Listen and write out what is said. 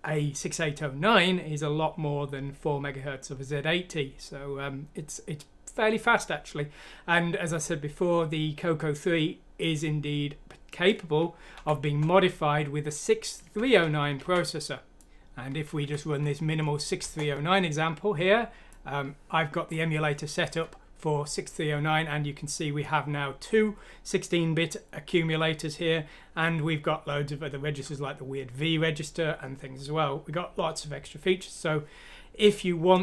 a 6809 is a lot more than 4 MHz of a Z80, so it's fairly fast actually. And as I said before, the Coco 3 is indeed capable of being modified with a 6309 processor. And if we just run this minimal 6309 example here, I've got the emulator set up for 6309, and you can see we have now 2 16-bit accumulators here, and we've got loads of other registers like the weird V register and things as well. We've got lots of extra features, so if you want